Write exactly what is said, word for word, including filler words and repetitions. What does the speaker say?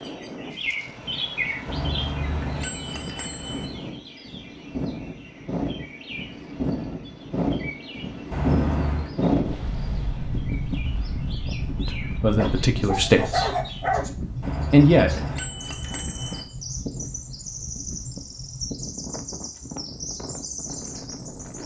Of that particular stance. And yet,